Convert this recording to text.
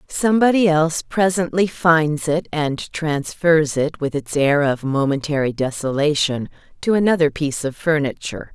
Somebody else presently finds it and transfers it with its air of momentary desolation to another piece of furniture.